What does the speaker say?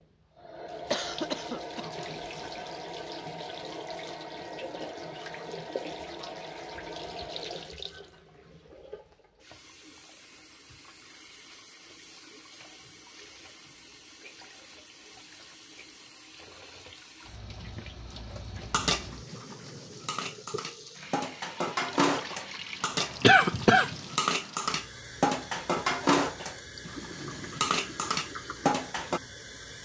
(no speech)